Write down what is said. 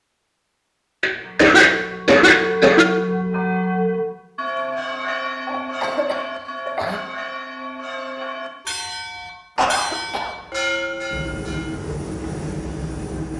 (no speech)